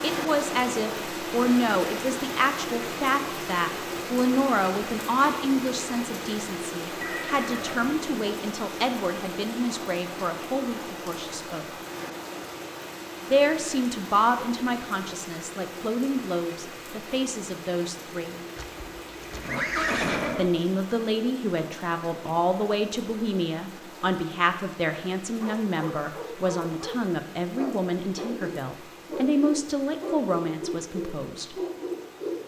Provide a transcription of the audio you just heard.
It was as if, or no, it was the actual fact that Leonora, with an odd English sense of decency, had determined to wait until Edward had been in his grave for a full week before she spoke. There seemed to bob into my consciousness like floating globes the faces of those three. The name of the lady who had traveled all the way to Bohemia on behalf of their handsome young member was on the tongue of every woman in Tinkerville, and a most delightful romance was composed.